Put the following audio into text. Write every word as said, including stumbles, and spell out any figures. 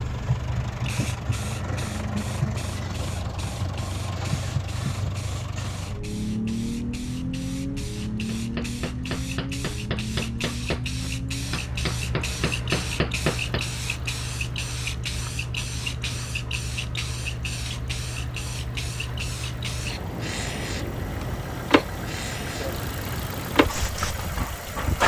(no speech)